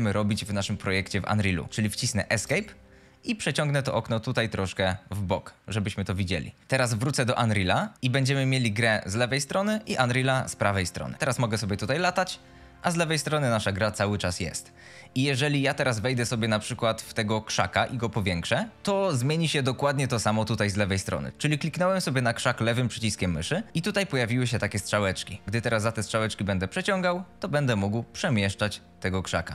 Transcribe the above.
robić w naszym projekcie w Unrealu. Czyli wcisnę Escape i przeciągnę to okno tutaj troszkę w bok, żebyśmy to widzieli. Teraz wrócę do Unreala i będziemy mieli grę z lewej strony i Unreala z prawej strony. Teraz mogę sobie tutaj latać, a z lewej strony nasza gra cały czas jest. I jeżeli ja teraz wejdę sobie na przykład w tego krzaka i go powiększę, to zmieni się dokładnie to samo tutaj z lewej strony. Czyli kliknąłem sobie na krzak lewym przyciskiem myszy i tutaj pojawiły się takie strzałeczki. Gdy teraz za te strzałeczki będę przeciągał, to będę mógł przemieszczać tego krzaka.